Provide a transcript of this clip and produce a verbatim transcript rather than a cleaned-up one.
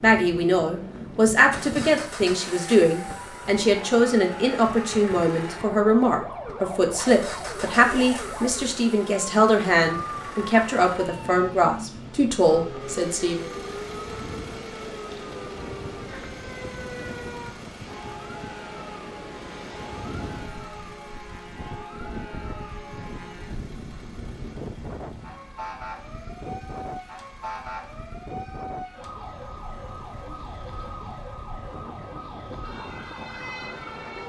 Maggie, we know, was apt to forget the things she was doing, and she had chosen an inopportune moment for her remark. Her foot slipped, but happily Mister Stephen Guest held her hand and kept her up with a firm grasp. "Too tall," said Steve.